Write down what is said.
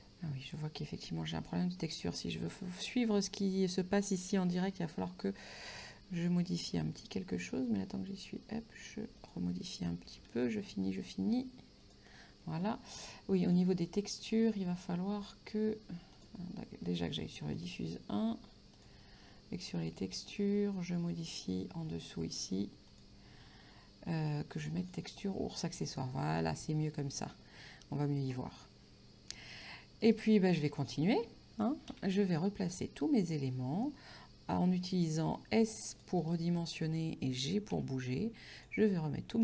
Ah oui, je vois qu'effectivement j'ai un problème de texture. Si je veux suivre ce qui se passe ici en direct, il va falloir que je modifie un petit quelque chose. Mais là, tant que j'y suis, hop, je remodifie un petit peu. Je finis. Voilà. Oui, au niveau des textures, il va falloir que... Déjà que j'aille sur le diffuse 1. Et que sur les textures, je modifie en dessous ici. Que je mette texture ours accessoire. Voilà, c'est mieux comme ça. On va mieux y voir. Et puis, je vais continuer. Hein. Je vais replacer tous mes éléments en utilisant S pour redimensionner et G pour bouger. Je vais remettre tous